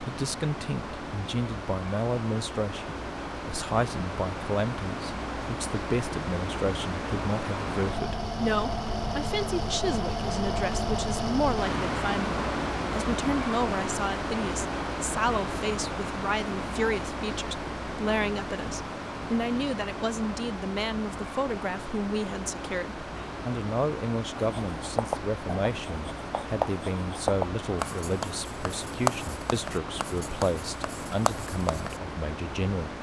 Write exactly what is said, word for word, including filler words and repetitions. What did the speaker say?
The discontent engendered by maladministration was heightened by calamities which the best administration could not have averted. No, I fancy Chiswick is an address which is more likely to find me. As we turned him over, I saw a hideous, sallow face with writhing, furious features glaring up at us, and I knew that it was indeed the man of the photograph whom we had secured. Under no English government since the Reformation had there been so little religious persecution. Districts were placed under the command of Major General.